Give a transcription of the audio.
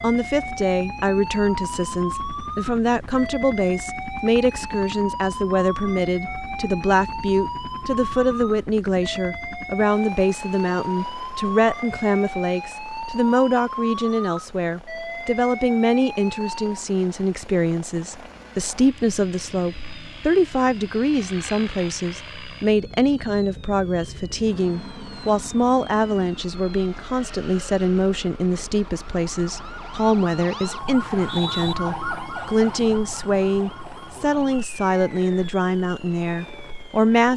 On the 5th day, I returned to Sissons, and from that comfortable base, made excursions as the weather permitted, to the Black Butte, to the foot of the Whitney Glacier, around the base of the mountain, to Rhett and Klamath Lakes, to the Modoc region and elsewhere, developing many interesting scenes and experiences. The steepness of the slope, 35 degrees in some places, made any kind of progress fatiguing, while small avalanches were being constantly set in motion in the steepest places. Calm weather is infinitely gentle, glinting, swaying, settling silently in the dry mountain air, or massed